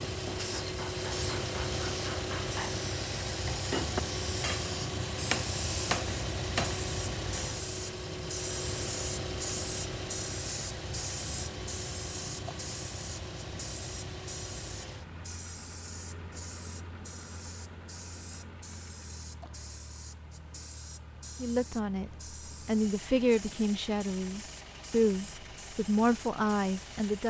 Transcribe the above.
He looked on it, and the figure became shadowy, who, with mournful eyes and the